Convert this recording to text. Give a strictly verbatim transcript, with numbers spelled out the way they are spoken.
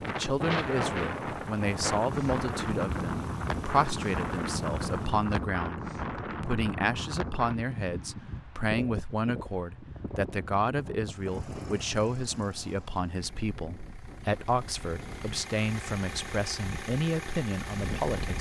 The children of Israel, when they saw the multitude of them, prostrated themselves upon the ground, putting ashes upon their heads, praying with one accord, that the God of Israel would show his mercy upon his people. At Oxford, abstain from expressing any opinion on the politics